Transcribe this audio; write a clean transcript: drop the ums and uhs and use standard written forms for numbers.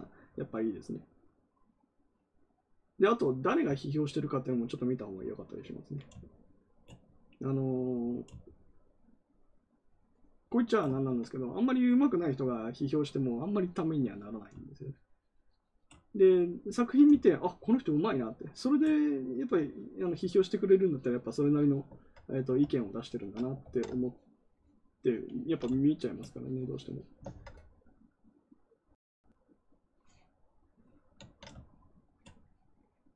やっぱいいですね。で、あと、誰が批評してるかっていうのもちょっと見た方が良かったりしますね。こういっちゃなんなんですけど、あんまり上手くない人が批評してもあんまりためにはならないんですよね。で、作品見て、あ、この人上手いなって。それで、やっぱり批評してくれるんだったら、やっぱそれなりの、意見を出してるんだなって思って、やっぱ見ちゃいますからね、どうしても。